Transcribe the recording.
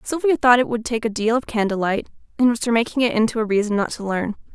Sylvia thought it would take a deal of candlelight, and was for making it into a reason not to learn.